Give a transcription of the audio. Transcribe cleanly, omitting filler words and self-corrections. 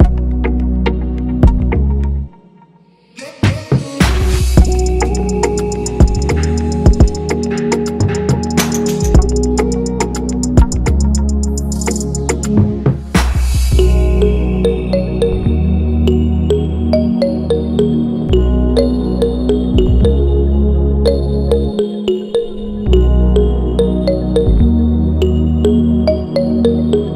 (no speech)